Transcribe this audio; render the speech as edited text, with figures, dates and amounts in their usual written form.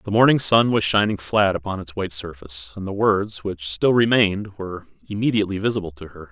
The morning sun was shining flat upon its white surface, and the words, which still remained, were immediately visible to her.